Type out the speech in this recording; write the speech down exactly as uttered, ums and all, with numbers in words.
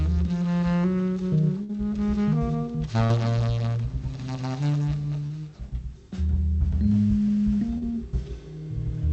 (no speech)